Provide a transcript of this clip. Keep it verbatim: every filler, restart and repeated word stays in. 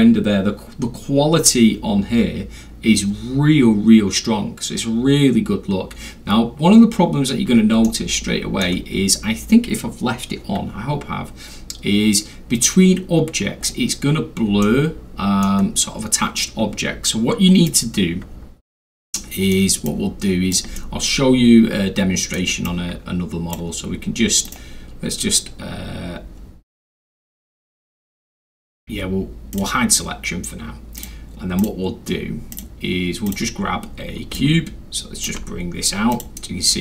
there, the, the quality on here is real real strong, so it's a really good look. Now one of the problems that you're going to notice straight away is, I think if I've left it on, I hope I have, is between objects it's going to blur um, sort of attached objects. So what you need to do is, what we'll do is I'll show you a demonstration on a, another model, so we can just let's just uh, yeah we'll, we'll hide selection for now, and then what we'll do is we'll just grab a cube. So let's just bring this out so you can see